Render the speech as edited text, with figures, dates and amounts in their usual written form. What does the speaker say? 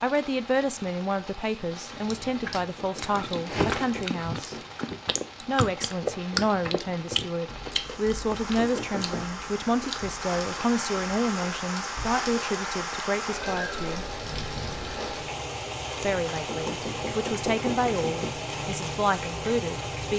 I read the advertisement in one of the papers, and was tempted by the false title, A Country House. "No, Excellency, no," returned the steward, with a sort of nervous trembling, which Monte Cristo, a connoisseur in all emotions, rightly attributed to great disquietude. "Very lately," which was taken by all, Mrs. Blythe included, to be